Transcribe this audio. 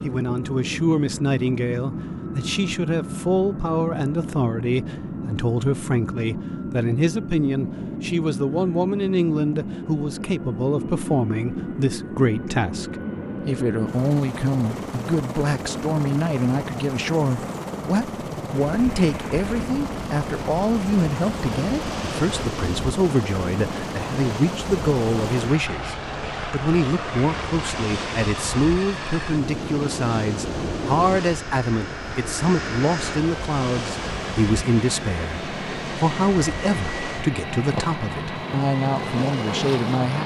He went on to assure Miss Nightingale that she should have full power and authority, and told her frankly that in his opinion she was the one woman in England who was capable of performing this great task. If it would only come a good black stormy night and I could get ashore. What? One take everything after all of you had helped to get it? First the prince was overjoyed at having reached the goal of his wishes. But when he looked more closely at its smooth, perpendicular sides, hard as adamant, its summit lost in the clouds, he was in despair. For how was he ever to get to the top of it? Lying out from under the shade of my hat.